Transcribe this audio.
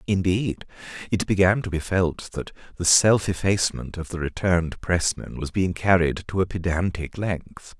Indeed, it began to be felt that the self-effacement of the returned pressman was being carried to a pedantic length.